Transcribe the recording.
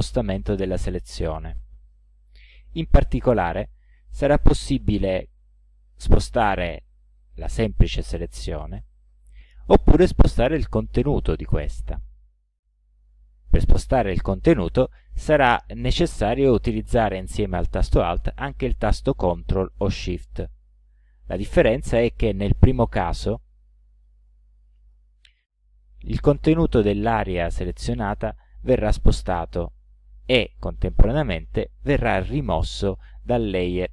spostamento della selezione. In particolare sarà possibile spostare la semplice selezione oppure spostare il contenuto di questa. Per spostare il contenuto sarà necessario utilizzare insieme al tasto Alt anche il tasto Ctrl o Shift. La differenza è che nel primo caso il contenuto dell'area selezionata verrà spostato e contemporaneamente verrà rimosso dal layer